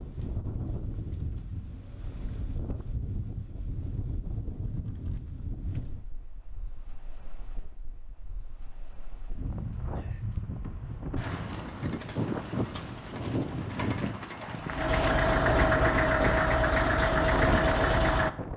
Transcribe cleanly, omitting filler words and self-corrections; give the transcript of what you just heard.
(no speech)